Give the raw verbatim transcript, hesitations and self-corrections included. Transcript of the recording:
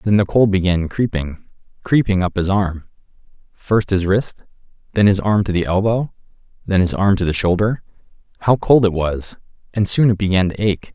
Then the cold began creeping, creeping up his arm. First his wrist, then his arm to the elbow, then his arm to the shoulder. How cold it was, and soon it began to ache.